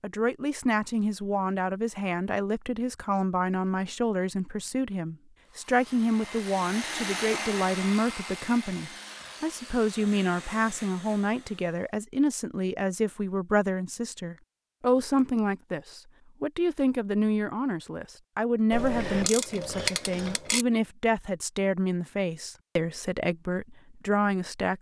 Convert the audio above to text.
Adroitly snatching his wand out of his hand, I lifted his columbine on my shoulders and pursued him, striking him with the wand to the great delight and mirth of the company. I suppose you mean our passing a whole night together as innocently as if we were brother and sister. Oh, something like this. What do you think of the New Year honors list? I would never have been guilty of such a thing, even if death had stared me in the face. There, said Egbert, drawing a stack